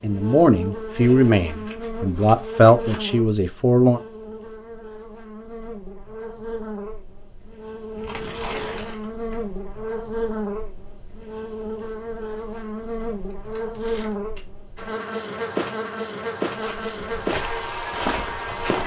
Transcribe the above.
In the morning few remained, and Blot felt that she was a forlorn